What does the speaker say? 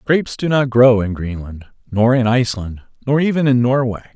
Grapes do not grow in Greenland, nor in Iceland, nor even in Norway.